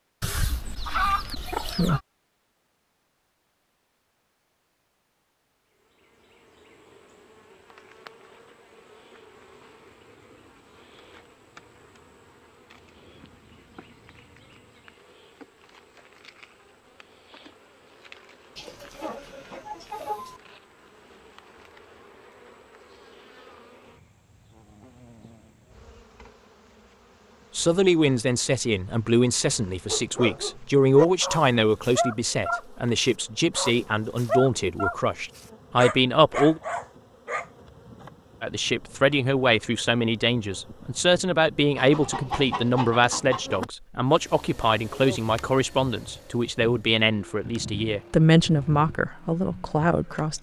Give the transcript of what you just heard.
Southerly winds then set in and blew incessantly for 6 weeks, during all which time they were closely beset, and the ships Gypsy and Undaunted were crushed. I had been up all at the ship, threading her way through so many dangers, uncertain about being able to complete the number of our sledge dogs, and much occupied in closing my correspondence, to which there would be an end for at least a year. The mention of Mocker, a little cloud crossed